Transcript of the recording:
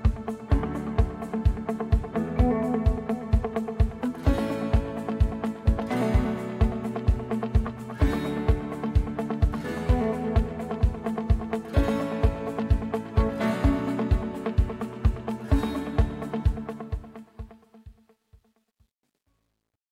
(no speech)